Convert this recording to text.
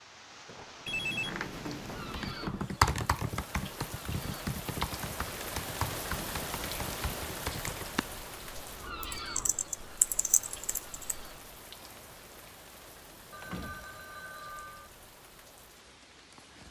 (no speech)